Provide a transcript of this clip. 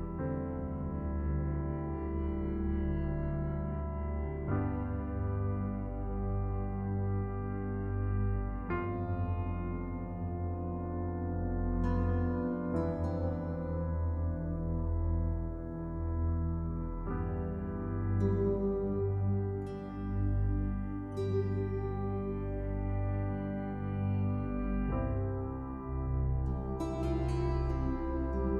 (no speech)